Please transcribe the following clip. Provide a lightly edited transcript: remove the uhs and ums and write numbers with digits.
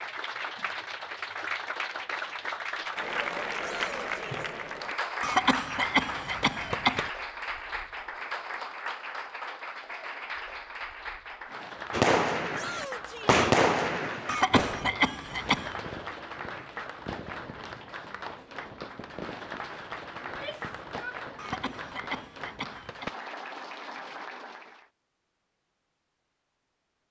(no speech)